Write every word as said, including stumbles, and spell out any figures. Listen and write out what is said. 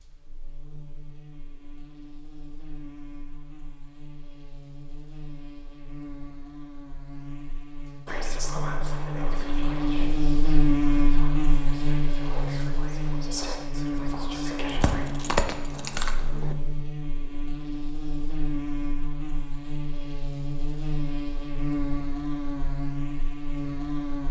Priest is low out from the negative fifty-one.